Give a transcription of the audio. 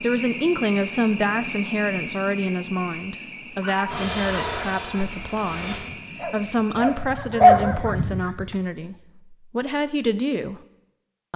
There was an inkling of some vast inheritance already in his mind, a vast inheritance perhaps misapplied, of some unprecedented importance and opportunity. What had he to do?